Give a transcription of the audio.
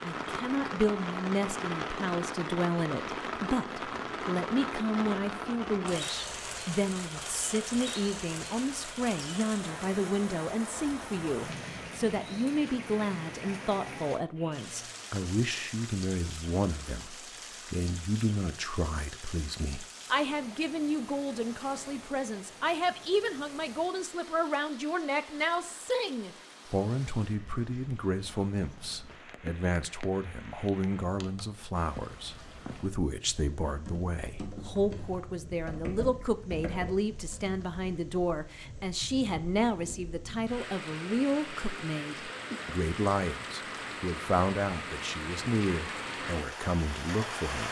I cannot build my nest in the palace to dwell in it, but let me come when I feel the wish. Then I will sit in the evening on the spray yonder by the window and sing for you, so that you may be glad and thoughtful at once. I wish you to marry one of them, and you do not try to please me. I have given you gold and costly presents. I have even hung my golden slipper around your neck. Now sing! 24 pretty and graceful nymphs advanced toward him, holding garlands of flowers, with which they barred the way. The whole court was there, and the little cookmaid had leave to stand behind the door, and she had now received the title of a real cookmaid. Great lions, who had found out that she was near and were coming to look for her,